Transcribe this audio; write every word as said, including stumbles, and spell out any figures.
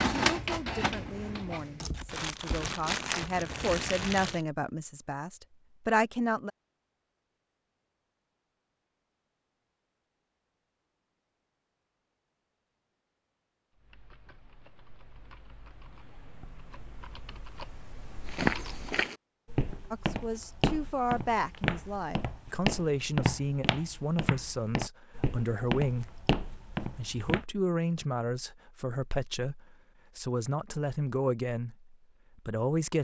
"People think differently in the morning," said Mister Wilcox, who had of course said nothing about Missus Bast, "but I cannot let was too far back in his life." Consolation of seeing at least one of her sons under her wing, and she hoped to arrange matters for her Petcha so as not to let him go again, but always get